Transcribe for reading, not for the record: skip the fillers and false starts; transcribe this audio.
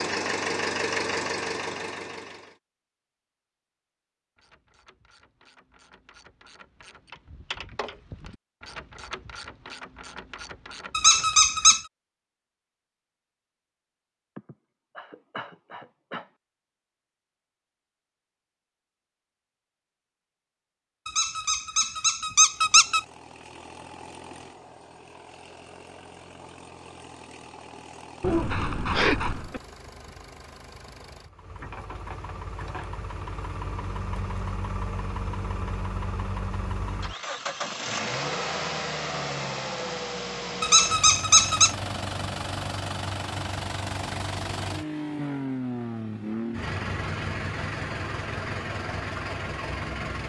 (no speech)